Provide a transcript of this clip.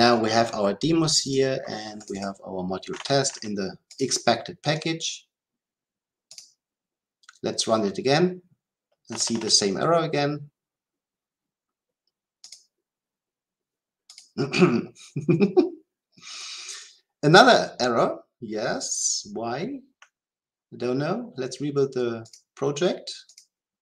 Now we have our demos here, and we have our module test in the expected package. Let's run it again and see the same error again. Another error, yes. Why? I don't know. Let's rebuild the project.